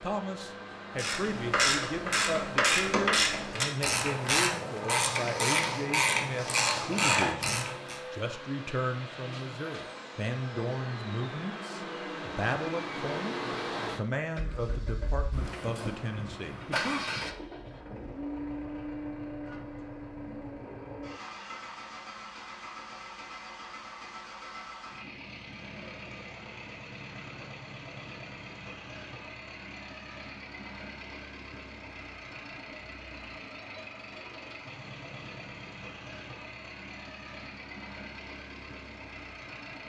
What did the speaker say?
Thomas had previously given Decatur and had been reinforced by A.J. Smith's 2 divisions just returned from Missouri. Van Dorn's movements, Battle of Corinth, command of the Department of the Tennessee.